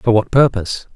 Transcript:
For what purpose?